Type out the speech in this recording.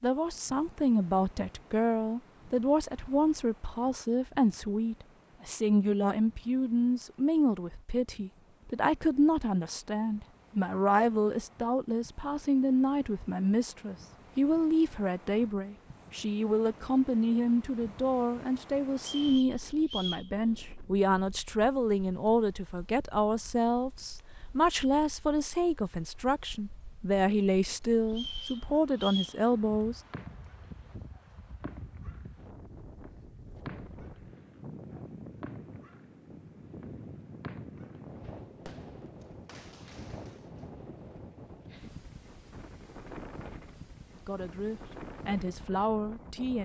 There was something about that girl that was at once repulsive and sweet, a singular impudence mingled with pity, that I could not understand. My rival is doubtless passing the night with my mistress; he will leave her at daybreak; she will accompany him to the door and they will see me asleep on my bench. We are not traveling in order to forget ourselves, much less for the sake of instruction." There he lay still, supported on his elbows, got adrift, and his flower, tea